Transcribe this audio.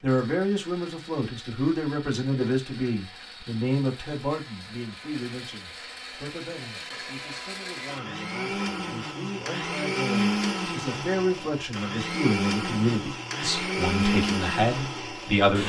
There are various rumors afloat as to who their representative is to be, the name of Ted Barton being freely mentioned. But the band, which is is a fair reflection of the feeling of the community. One taking the head, the other